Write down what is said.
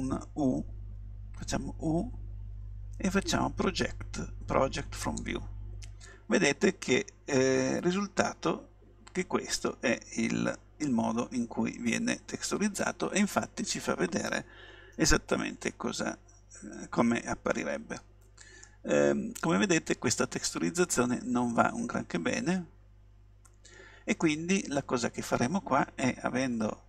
una U, facciamo U e facciamo project from view. Vedete che il risultato che questo è il modo in cui viene texturizzato, e infatti ci fa vedere esattamente come apparirebbe. Come vedete questa texturizzazione non va un granché bene, e quindi la cosa che faremo qua è, avendo